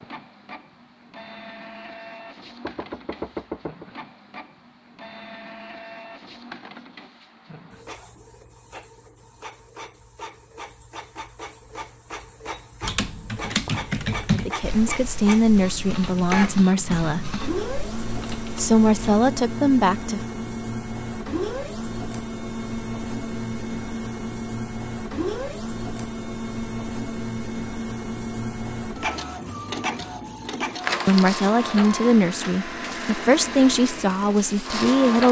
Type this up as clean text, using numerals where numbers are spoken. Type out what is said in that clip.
The kittens could stay in the nursery and belong to Marcella. So Marcella took them back to When Marcella came to the nursery, the first thing she saw was the 3 little